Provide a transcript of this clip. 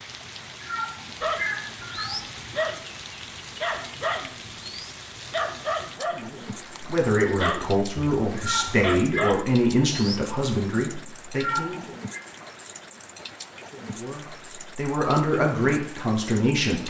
Whether it were a coulter or a spade or any instrument of husbandry, they came to work. They were under a great consternation,